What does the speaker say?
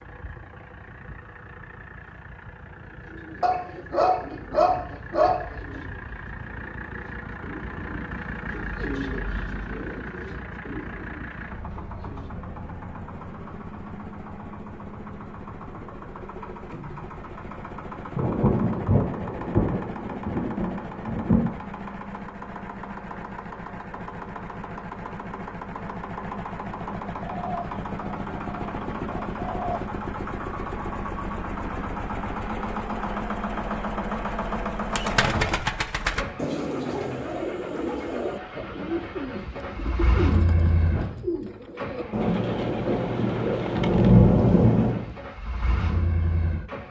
(no speech)